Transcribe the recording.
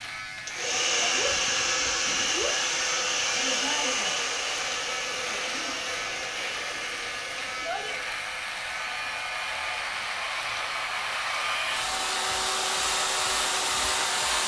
(no speech)